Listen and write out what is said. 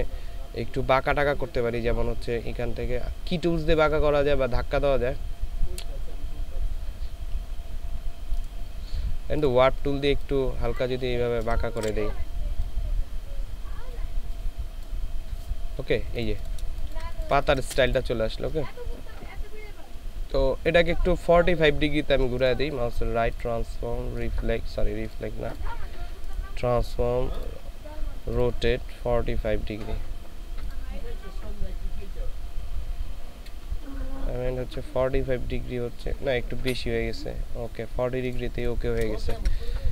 একটু বাঁকা টাকা করতে পারি, যেমন হচ্ছে এখান থেকে কি টুলস দিয়ে বাঁকা করা যায় বা ধাক্কা দেওয়া যায়, কিন্তু ওয়ার্প টুল দিয়ে একটু হালকা যদি এইভাবে বাঁকা করে দেই, ওকে এই যে পাতার স্টাইলটা চলে আসলো। ওকে, তো এটাকে একটু 45 ডিগ্রিতে আমি ঘুরিয়ে দিই, মাউসের right transform reflect, sorry reflect না, ট্রান্সফর্ম রোটেট 45 ডিগ্রি, এন্ড হচ্ছে 45 ডিগ্রি হচ্ছে না, একটু বেশি হয়ে গেছে। ওকে 40 ডিগ্রিতেই ওকে হয়ে গেছে।